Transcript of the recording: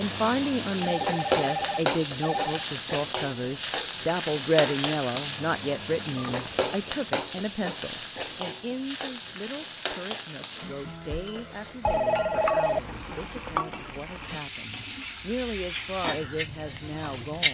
And finding on making chest a big notebook with soft covers, dappled red and yellow, not yet written in, I took it and a pencil. And in those little turret nooks wrote day after day for hours this account of what has happened, nearly as far as it has now gone.